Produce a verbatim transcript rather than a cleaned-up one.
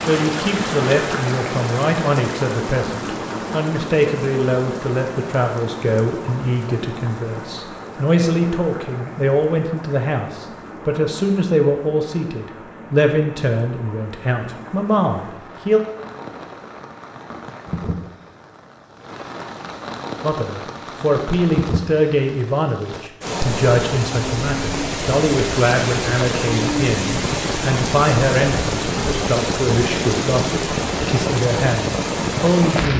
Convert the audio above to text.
So you keep to the left and you'll come right on it, said the peasant, unmistakably loath to let the travellers go and eager to converse. Noisily talking, they all went into the house, but as soon as they were all seated, Levin turned and went out. Mamma, he'll... Mother, for appealing to Sergei Ivanovitch to judge in such a matter. Dolly was glad when Anna came in, and by her entrance stopped Grishka's gossip, kissing her hand. "Oh, you